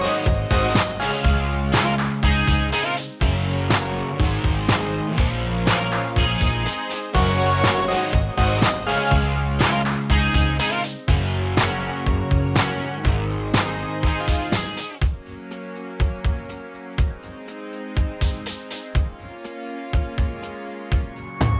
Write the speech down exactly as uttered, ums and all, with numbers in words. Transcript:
(no speech)